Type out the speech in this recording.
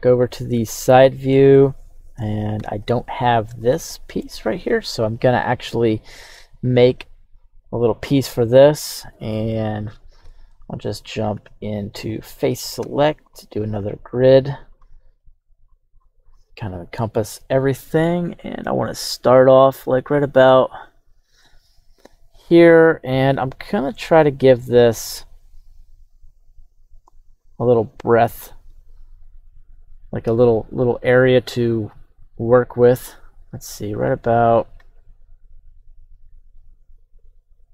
Go over to the side view, and I don't have this piece right here, so I'm going to actually make a little piece for this, and I'll just jump into face select, do another grid, kind of encompass everything, and I want to start off like right about here, and I'm going to try to give this a little breadth, like a little area to work with. Let's see, right about